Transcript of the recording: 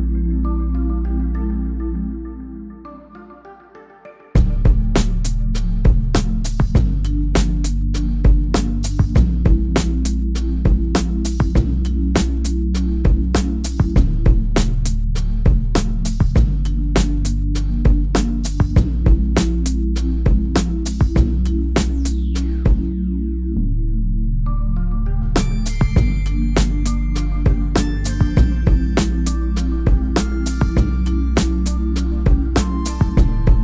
(no speech)